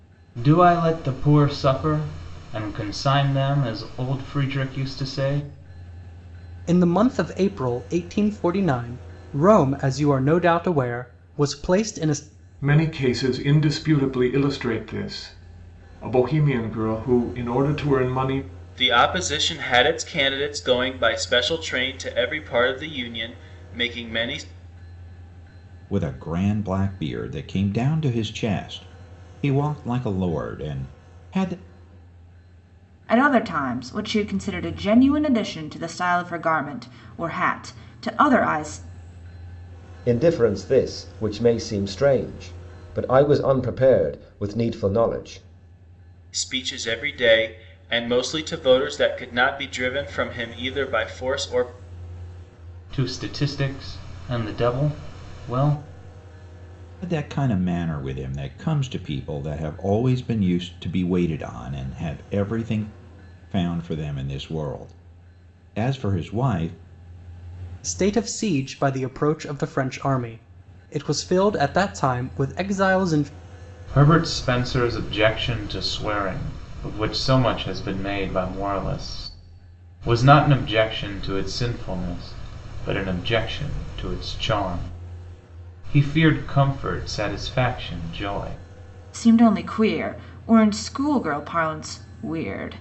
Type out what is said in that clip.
Do I let the poor suffer, and consign them, as old Friedrich used to say? In the month of April, 1849, Rome, as you are no doubt aware, was placed in a... Many cases indisputably illustrate this. A Bohemian girl who, in order to earn money... The opposition had its candidates going by special train to every part of the Union, making many... With a grand black beard that came down to his chest. He walked like a lord, and had... At other times, what she had considered a genuine addition to the style of her garment, or hat, to other eyes... Indifference this, which may seem strange, but I was unprepared with needful knowledge. Speeches every day, and mostly to voters that could not be driven from him either by force or... To statistics, and the devil, well... That kind of manner with him that comes to people that have always been used to be waited on and have everything found for them in this world. As for his wife... State of siege by the approach of the French army. It was filled at that time with exiles and... Herbert Spencer's objection to swearing, of which so much has been made by moralists, was not an objection to its sinfulness, but an objection to its charm. He feared comfort, satisfaction, joy. Seemed only queer, or in schoolgirl parlance, weird.